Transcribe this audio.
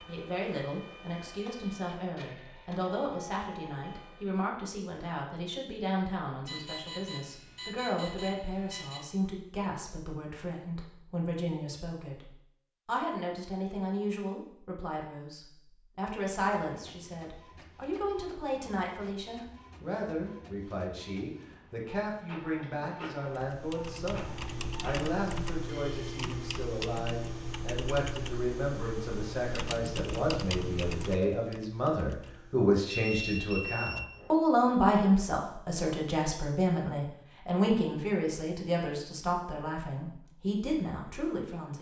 He ate very little, and excused himself early; and although it was Saturday night, he remarked as he went out that he should be down town on some special business. The girl with the red parasol seemed to gasp at the word friend when Virginia spoke it. "I hadn't noticed anything unusual," replied Rose. After a silence she said, "Are you going to the play tonight, Felicia?" "Rather," replied she. "The calf you bring back is our landlord's son. I laughed for joy to see him still alive, and wept at the remembrance of a sacrifice that was made the other day of his mother, who was changed into a cow." "All alone by himself," asserted Jasper vehemently, and winking furiously to the others to stop their laughing. "He did now, truly, Phronsie."